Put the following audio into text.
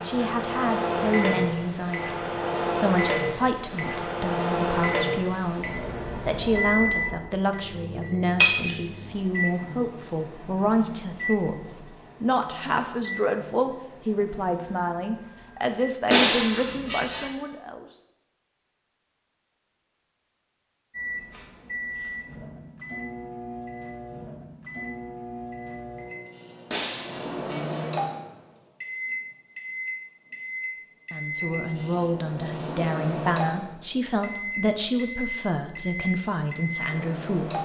She had had so many anxieties, so much excitement during the past few hours, that she allowed herself the luxury of nursing these few more hopeful, brighter thoughts. "Not half as dreadful," he replied, smiling, "as if they had been written by someone else." Who were enrolled under his daring banner, she felt that she would prefer to confide in Sir Andrew Ffoulkes.